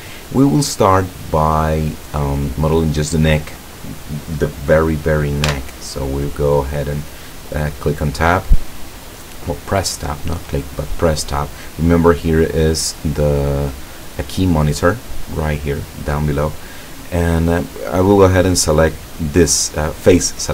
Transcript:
We will start by modeling just the neck, the very neck. So we'll go ahead and click on tab, or press tab, not click but press tab. Remember, here is a key monitor right here down below, and I will go ahead and select this face